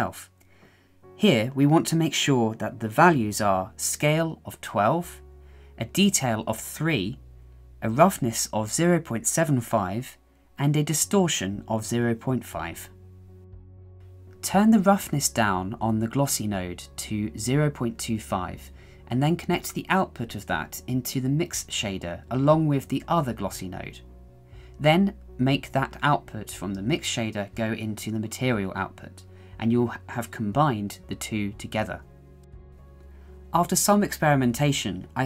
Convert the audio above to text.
itself. Here we want to make sure that the values are scale of 12, a detail of 3, a roughness of 0.75 and a distortion of 0.5. Turn the roughness down on the glossy node to 0.25 and then connect the output of that into the mix shader along with the other glossy node. Then make that output from the mix shader go into the material output, and you'll have combined the two together. After some experimentation, I